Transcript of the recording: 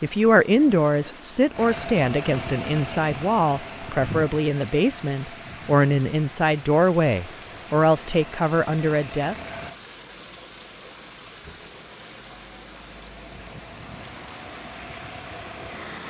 If you are indoors, sit or stand against an inside wall, preferably in the basement, or in an inside doorway, or else take cover under a desk.